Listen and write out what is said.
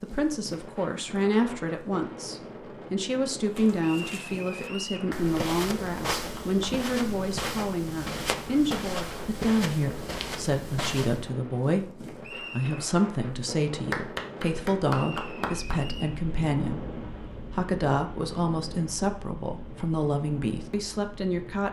The princess, of course, ran after it at once, and she was stooping down to feel if it was hidden in the long grass when she heard a voice calling her. "Ingeborg, get down here," said Machida to the boy. "I have something to say to you." Faithful dog, his pet and companion, Hakadah was almost inseparable from the loving beast. "We slept in your cot